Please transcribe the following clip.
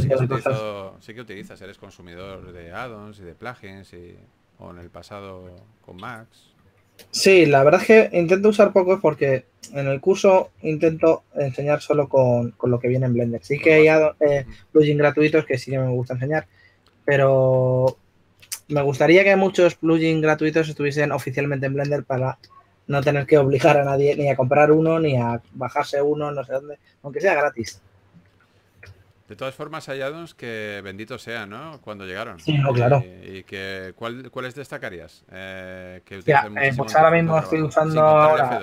Sí que utilizas, eres consumidor de add-ons y de plugins o en el pasado con Max. Sí, la verdad es que intento usar pocos porque en el curso intento enseñar solo con lo que viene en Blender. Sí que hay plugins gratuitos que sí que me gusta enseñar, pero me gustaría que muchos plugins gratuitos estuviesen oficialmente en Blender para no tener que obligar a nadie ni a comprar uno, ni a bajarse uno, no sé dónde, aunque sea gratis. De todas formas, hay add-ons que benditos sean, ¿no? Cuando llegaron. Sí, no, claro. Y que, ¿cuáles destacarías? Que utilicen pues ahora mismo estoy usando ahora